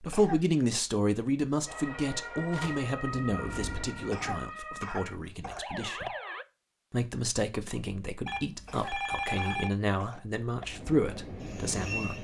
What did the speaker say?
Before beginning this story, the reader must forget all he may happen to know of this particular triumph of the Puerto Rican expedition. Make the mistake of thinking they could eat up El Caney in an hour and then march through it to San Juan.